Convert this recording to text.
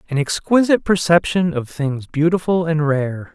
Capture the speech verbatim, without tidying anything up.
an exquisite perception of things beautiful and rare.